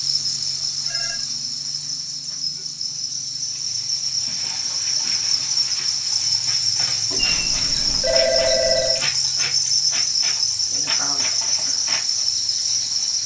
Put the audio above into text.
Out.